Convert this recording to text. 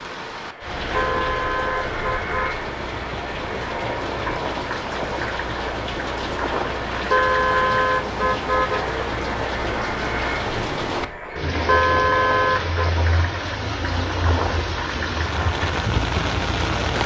(no speech)